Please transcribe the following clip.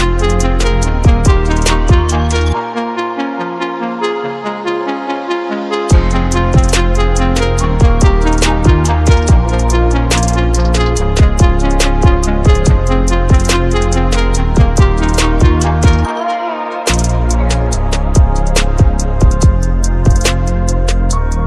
(no speech)